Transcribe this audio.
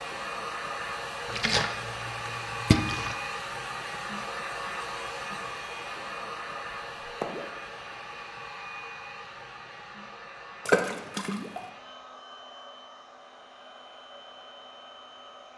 (no speech)